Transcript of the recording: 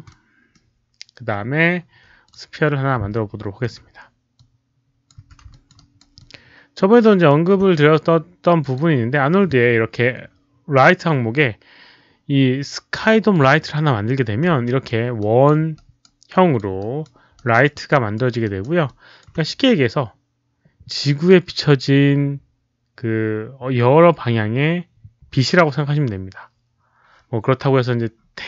그 다음에 스피어를 하나 만들어 보도록 하겠습니다. 저번에도 이제 언급을 드렸던 부분이 있는데, 아놀드에 이렇게 라이트 항목에 이 스카이돔 라이트를 하나 만들게 되면 이렇게 원형으로 라이트가 만들어지게 되고요. 그러니까 쉽게 얘기해서 지구에 비춰진 그 여러 방향의 빛이라고 생각하시면 됩니다. 뭐 그렇다고 해서 이제